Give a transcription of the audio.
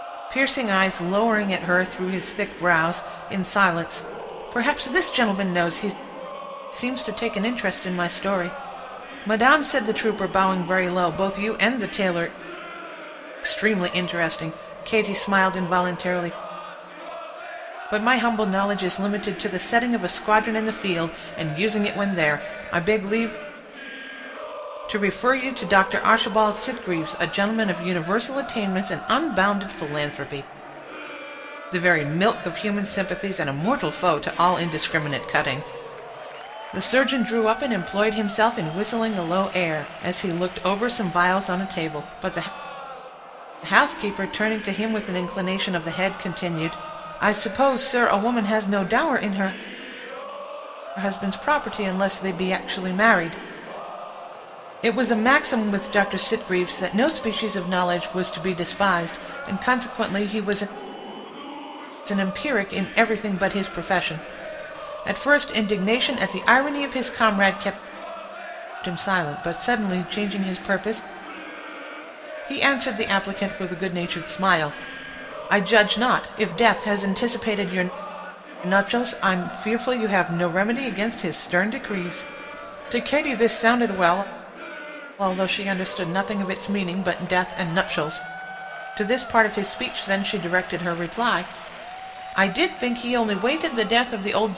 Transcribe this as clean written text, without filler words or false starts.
piercing eyes lowering at her through his thick brows, in silence. Perhaps this gentleman knows. He seems to take an interest in my story. Madame, said the trooper, bowing very low, both you and the tailor extremely interesting. Katy smiled involuntarily. But my humble knowledge is limited to the setting of a squadron in the field, and using it when there. I beg leave to refer you to Dr. Archibald Sitgreaves, a gentleman of universal attainments and unbounded philanthropy, the very milk of human sympathies, and a mortal foe to all indiscriminate cutting. The surgeon drew up and employed himself in whistling a low air, as he looked over some vials on a table, but the housekeeper, turning to him with an inclination of the head, continued, I suppose, sir, a woman has no dower in her husband's property unless they be actually married. It was a maxim with Dr. Sitgreaves that no species of knowledge was to be despised, and consequently he was an empiric in everything but his profession. At first, indignation at the irony of his comrade kept him silent, but suddenly changing his purpose, he answered the applicant with a good-natured smile. I judge not. If death has anticipated your nuptials, I'm fearful you have no remedy against his stern decrees. To Katy this sounded well, although she understood nothing of its meaning but death and nuptials. To this part of his speech then she directed her reply. I did think he only waited the death of the old